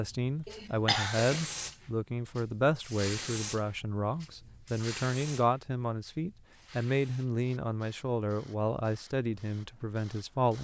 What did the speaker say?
I went ahead, looking for the best way through the brush and rocks, then returning, got him on his feet, and made him lean on my shoulder while I steadied him to prevent his falling.